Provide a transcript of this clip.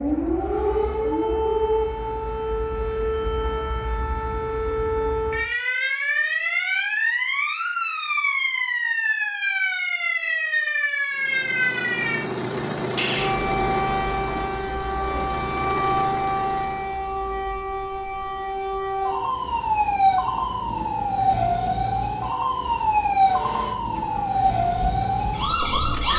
(no speech)